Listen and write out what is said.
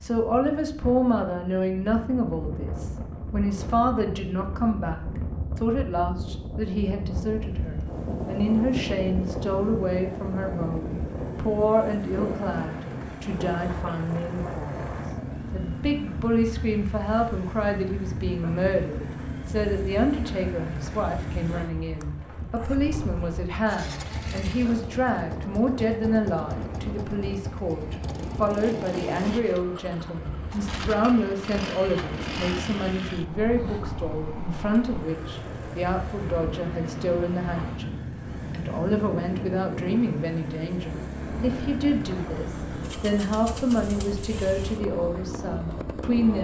So Oliver's poor mother, knowing nothing of all this, when his father did not come back, thought at last that he had deserted her, and in her shame stole away from her home, poor and ill-clad, to die finally in the forest. The big bully screamed for help and cried that he was being murdered, so that the undertaker and his wife came running in. A policeman was at hand, and he was dragged, more dead than alive, to the police court, followed by the angry old gentleman. Mr. Brownlow sent Oliver to take some money to the very bookstall in front of which the Artful Dodger had stolen the handkerchief. And Oliver went without dreaming of any danger. If he did do this, then half the money was to go to the oldest son. Between them